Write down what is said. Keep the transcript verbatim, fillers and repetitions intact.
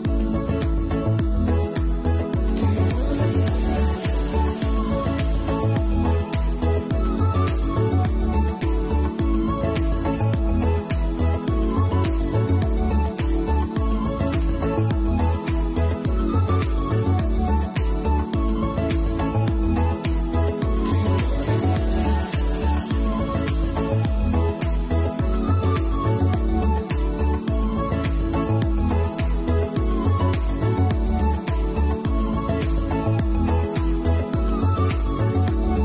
(no speech)